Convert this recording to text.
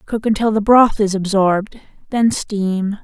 Cook until the broth is absorbed, then steam.